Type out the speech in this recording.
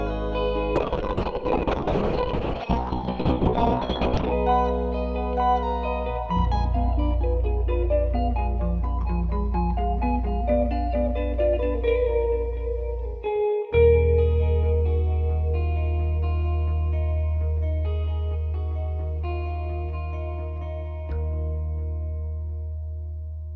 (no speech)